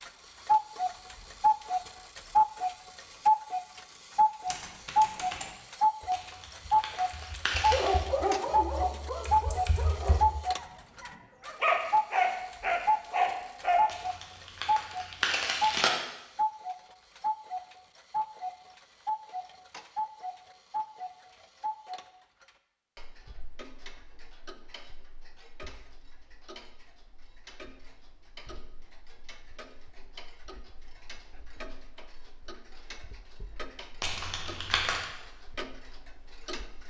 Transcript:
(no speech)